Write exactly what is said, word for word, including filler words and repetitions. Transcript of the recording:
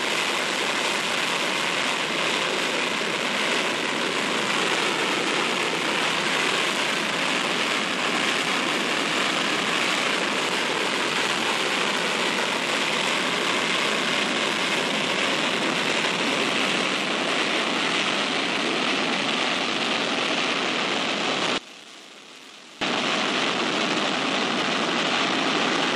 (no speech)